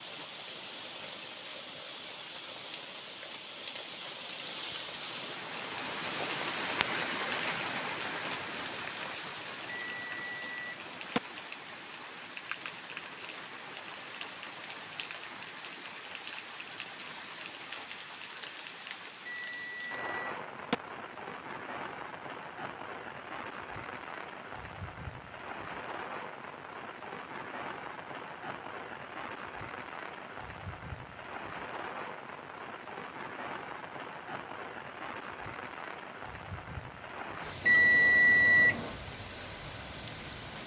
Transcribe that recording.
(no speech)